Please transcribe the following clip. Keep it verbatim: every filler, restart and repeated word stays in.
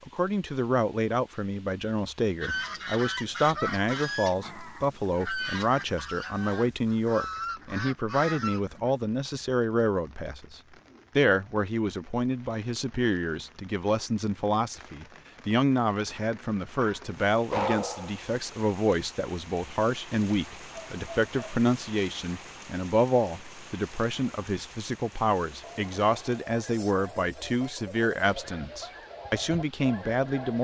According to the route laid out for me by General Stager, I was to stop at Niagara Falls, Buffalo, and Rochester on my way to New York, and he provided me with all the necessary railroad passes. There, where he was appointed by his superiors to give lessons in philosophy, the young novice had from the first to battle against the defects of a voice that was both harsh and weak, a defective pronunciation, and above all, the depression of his physical powers, exhausted as they were by too severe abstinence. I soon became badly demoralized